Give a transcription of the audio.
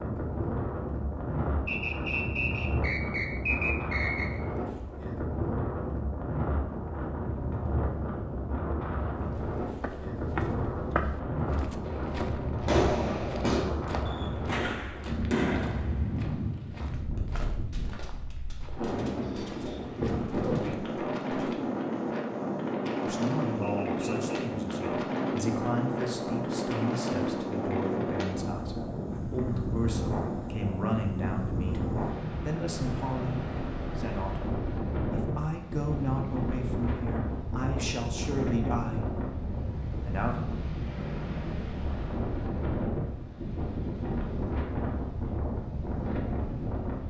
Snow involved such things as well. As he climbed the steep stone steps to the door of the Baron's hut, old Ursel came running down to meet him. "Then listen, Polly," said Otto. "If I go not away from here, I shall surely die." And out